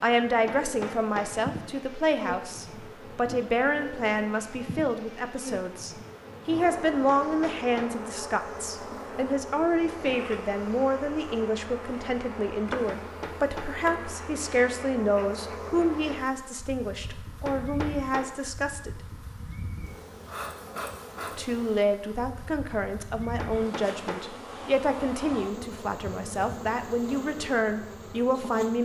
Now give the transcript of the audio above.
I am digressing from myself to the playhouse, but a barren plan must be filled with episodes. He has been long in the hands of the Scots, and has already favored them more than the English will contentedly endure. But perhaps he scarcely knows whom he has distinguished, or whom he has disgusted. 2 lived without the concurrence of my own judgment, yet I continue to flatter myself that when you return, you will find me